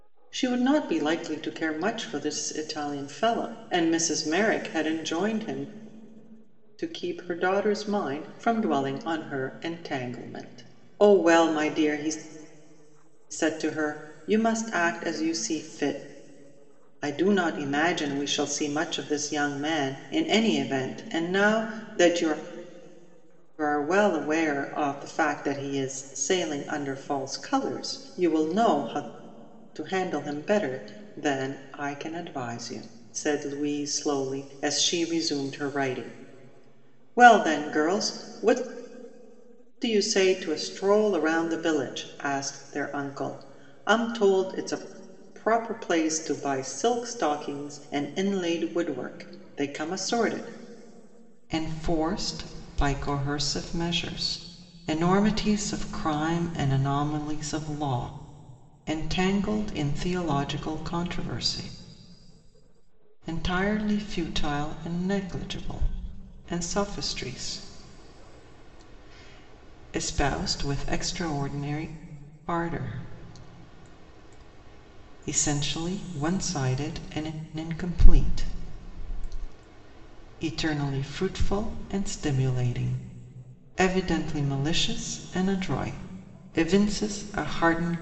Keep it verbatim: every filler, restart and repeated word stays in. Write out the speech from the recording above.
She would not be likely to care much for this Italian fellow, and Mrs. Merrick had enjoined him to keep her daughter's mind from dwelling on her entanglement. "Oh, well, my dear," he said to her, "you must act as you see fit. I do not imagine we shall see much of this young man, in any event, and now that you are well aware of the fact that he is sailing under false colors, you will know how to handle him better than I can advise you," said Louise slowly, as she resumed her writing. "Well then, girls, what do you say to a stroll around the village?" asked their uncle. "I'm told it's a proper place to buy silk stockings and inlaid woodwork. They come assorted." Enforced by coercive measures, enormities of crime and anomalies of law, entangled in theological controversy, entirely futile and negligible, and sophistries, espoused with extraordinary ardor, essentially one-sided and incomplete, eternally fruitful and stimulating, evidently malicious and adroit, evinces a hardened